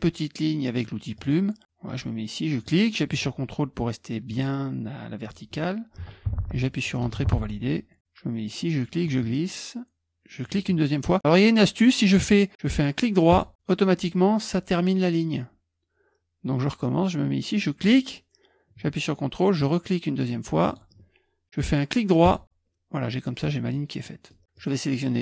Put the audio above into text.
petite ligne avec l'outil plume. Voilà, je me mets ici, je clique, j'appuie sur CTRL pour rester bien à la verticale, j'appuie sur Entrée pour valider, je me mets ici, je clique, je glisse, je clique une deuxième fois. Alors il y a une astuce, si je fais un clic droit, automatiquement ça termine la ligne. Donc je recommence, je me mets ici, je clique, j'appuie sur CTRL, je reclique une deuxième fois, je fais un clic droit, voilà, j'ai comme ça, j'ai ma ligne qui est faite. Je vais sélectionner